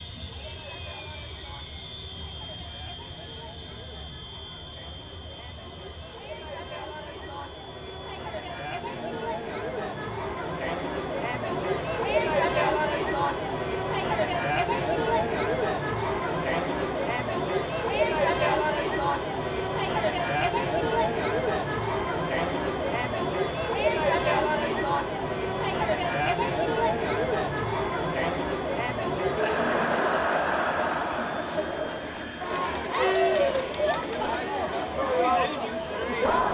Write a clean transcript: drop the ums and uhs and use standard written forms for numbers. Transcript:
(no speech)